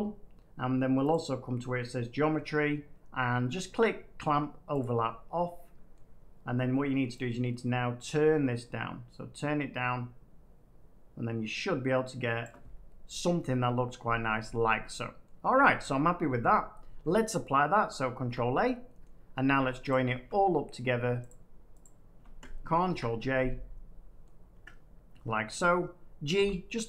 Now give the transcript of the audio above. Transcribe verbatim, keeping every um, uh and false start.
and then we'll also come to where it says geometry and just click clamp overlap off. And then what you need to do is you need to now turn this down. So turn it down, and then you should be able to get something that looks quite nice like so. All right, so I'm happy with that. Let's apply that. So Control A, and now let's join it all up together. Control J, like so. G, just